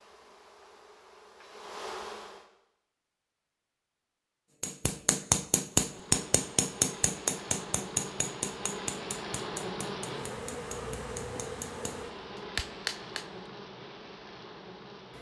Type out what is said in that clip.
(no speech)